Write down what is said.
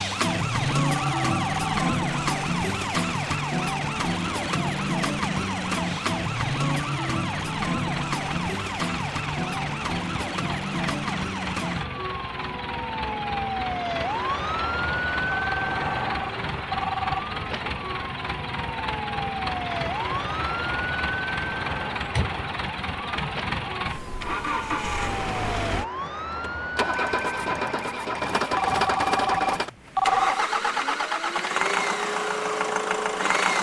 (no speech)